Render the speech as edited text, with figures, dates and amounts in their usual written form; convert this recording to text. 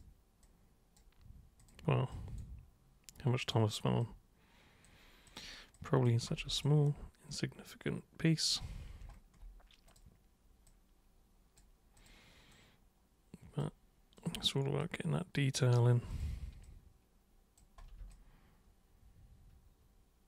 Well, how much time I've spent on? Probably such a small, insignificant piece. But it's all about getting that detail in.